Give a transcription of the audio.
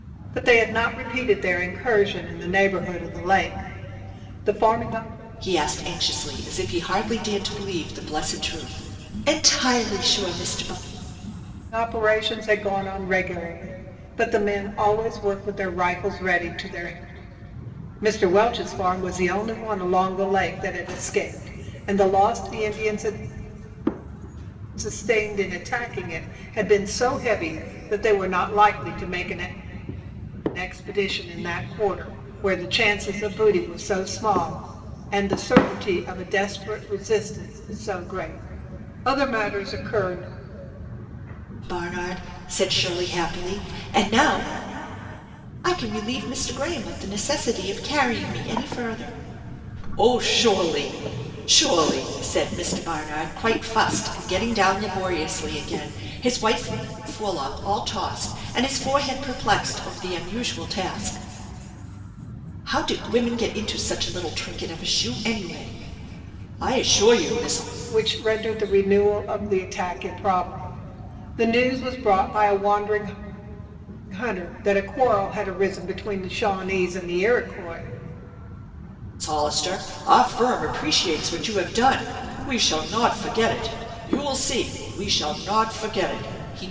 But they had not repeated their incursion in the neighborhood of the lake. The farming owner, he asked anxiously, as if he hardly dared to believe the blessed truth. Entirely sure, Mr. Buck. Operations had gone on regularly, but the men always worked with their rifles ready to their hands. Mr. Welch's farm was the only one along the lake that had escaped, and the loss the Indians had sustained in attacking it had been so heavy that they were not likely to make an expedition in that quarter, where the chances of booty were so small, and the certainty of a desperate resistance is so great. Other matters occurred, Barnard, said Shirley happily, and now I can relieve Mr. Graham of the necessity of carrying me any further. Oh, surely, said Mr. Barnard, quite fussed, and getting down laboriously again, his white forelock all tossed, and his forehead perplexed over the unusual task. How did women get into such a little trinket of a shoe anyway? I assure you, Miss, which rendered the renewal of the attack improbable. The news was brought by a wandering hunter that a quarrel had arisen between the Shawnees and the Iroquois. Hollister, our firm appreciates what you have done. We shall not forget it. You will see, we shall not forget it.